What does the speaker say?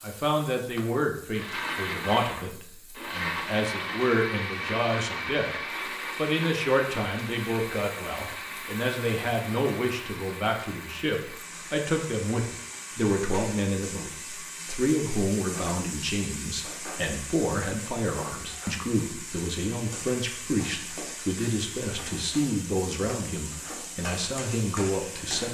I found that they were faithful for the want of it, and as it were in the jaws of death. But in a short time they both got well, and as they had no wish to go back to the ship, I took them with me. There were 12 men in the boat, 3 of whom were bound in chains, and 4 had firearms. Each crew, there was a young French priest who did his best to soothe those round him, and I saw him go up to